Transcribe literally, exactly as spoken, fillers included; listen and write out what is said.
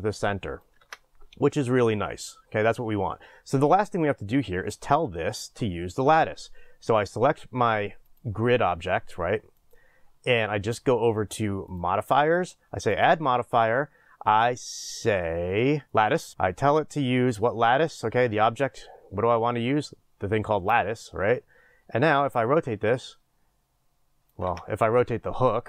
the center, which is really nice. Okay, that's what we want. So the last thing we have to do here is tell this to use the lattice. So I select my grid object, right? And I just go over to modifiers. I say add modifier. I say lattice. I tell it to use what lattice? Okay, the object, what do I want to use? The thing called lattice, right? And now if I rotate this, well, if I rotate the hook,